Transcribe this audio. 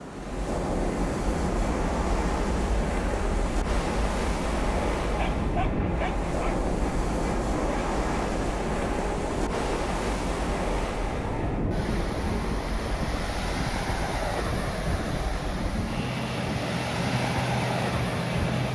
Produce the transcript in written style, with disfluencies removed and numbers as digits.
(no speech)